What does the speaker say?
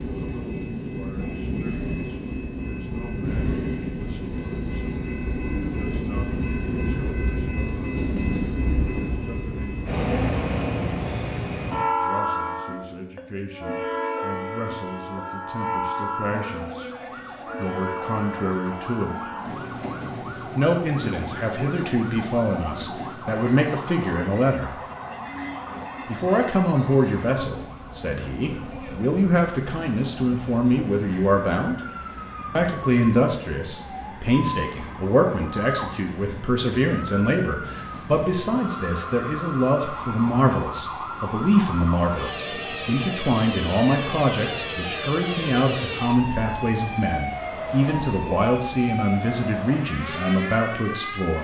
To our experience, there's no magic whistleblower syndrome. It does not mean shelters are unprotected. It doesn't mean exhausts his education and wrestles with the tempest of passions that are contrary to it. No incidents have hitherto befallen us that would make a figure in a letter. "Before I come on board your vessel," said he, "will you have the kindness to inform me whither you are bound?" Practically industrious, painstaking, a workman to execute with perseverance and labor. But besides this, there is a love for the marvelous, a belief in the marvelous, intertwined in all my projects, which hurries me out of the common pathways of men, even to the wild sea and unvisited regions I am about to explore.